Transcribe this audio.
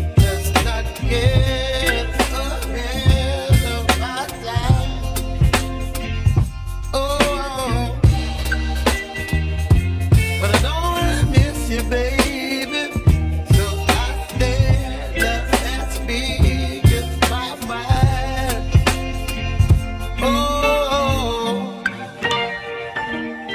(no speech)